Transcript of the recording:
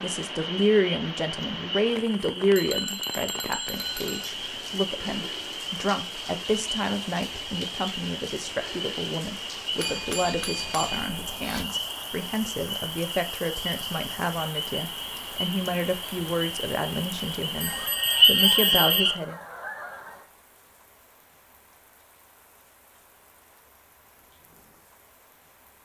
This is delirium, gentlemen. Raving delirium, cried the captain of the police. Look at him. Drunk, at this time of night, in the company of a disreputable woman, with the blood of his father on his hands, apprehensive of the effect her appearance might have on Mitya, and he muttered a few words of admonition to him. But Mitya bowed his head.